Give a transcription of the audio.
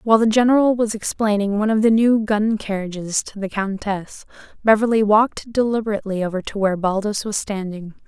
While the general was explaining one of the new gun carriages to the Countess, Beverly walked deliberately over to where Baldos was standing.